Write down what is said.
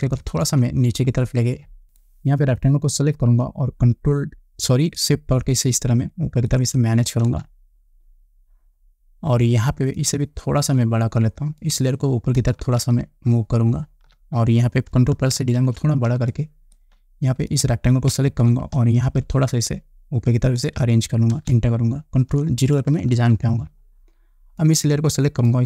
Rectangle को थोड़ा सा मैं नीचे की तरफ लेके यहाँ पे रेक्टेंगल को सेलेक्ट करूँगा और शिफ्ट पकड़ के इसे इस तरह मैं ऊपर की तरफ इसे मैनेज करूँगा। और यहाँ पे इसे भी थोड़ा सा मैं बड़ा कर लेता हूँ। इस लेयर को ऊपर की तरफ थोड़ा सा मैं मूव करूँगा और यहाँ पे कंट्रोल+ से डिज़ाइन को थोड़ा बड़ा करके यहाँ पे इस रेक्टेंगल को सेलेक्ट करूँगा और यहाँ पे थोड़ा सा इसे ऊपर की तरफ इसे अरेंज करूँगा, इंटर करूँगा, कंट्रोल 0 करके मैं डिज़ाइन पे आऊँगा। अब इस लेयर को सेलेक्ट करूँगा,